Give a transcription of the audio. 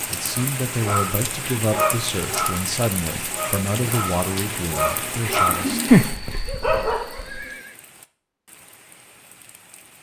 It seemed that they were about to give up the search when suddenly, from out of the watery gloom, there shot a